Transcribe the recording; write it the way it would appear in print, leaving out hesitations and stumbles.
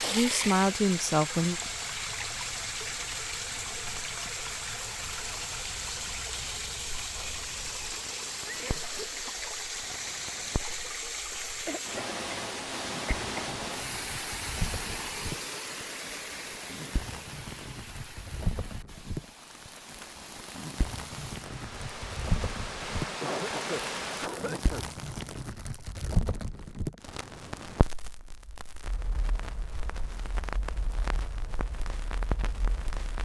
He smiled to himself when he...